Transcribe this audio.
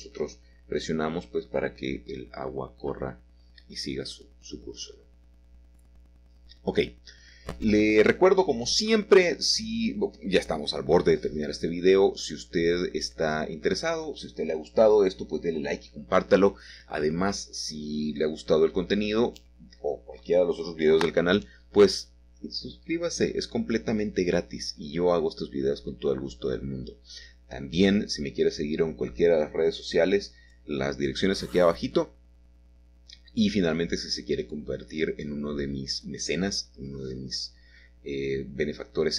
nosotros presionamos pues para que el agua corra y siga su curso. Ok, le recuerdo como siempre, si ya estamos al borde de terminar este video, si usted está interesado, si a usted le ha gustado esto, pues denle like y compártalo. Además, si le ha gustado el contenido o cualquiera de los otros videos del canal, pues suscríbase, es completamente gratis y yo hago estos videos con todo el gusto del mundo. También, si me quiere seguir en cualquiera de las redes sociales, las direcciones aquí abajito. Y finalmente, si se quiere convertir en uno de mis mecenas, uno de mis benefactores